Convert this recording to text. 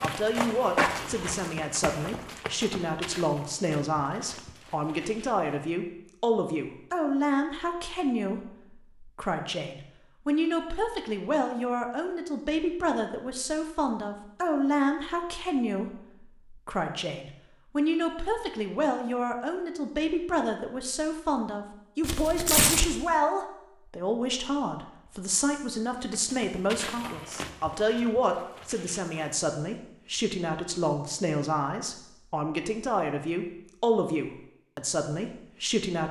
I'll tell you what, said the Semiad suddenly, shooting out its long snail's eyes. I'm getting tired of you. All of you. Oh, Lamb, how can you? Cried Jane, when you know perfectly well you're our own little baby brother that we're so fond of. Oh, Lamb, how can you? Cried Jane, when you know perfectly well you're our own little baby brother that we're so fond of. You boys might wish as well. They all wished hard, for the sight was enough to dismay the most heartless. I'll tell you what, said the Semiad suddenly, shooting out its long snail's eyes. I'm getting tired of you. All of you. And suddenly, shooting out